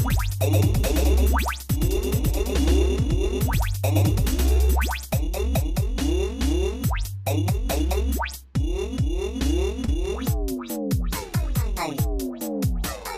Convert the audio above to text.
(no speech)